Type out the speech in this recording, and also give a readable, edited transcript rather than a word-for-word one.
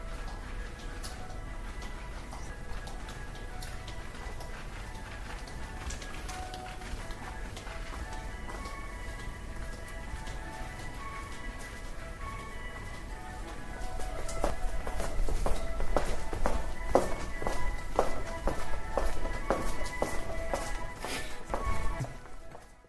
(no speech)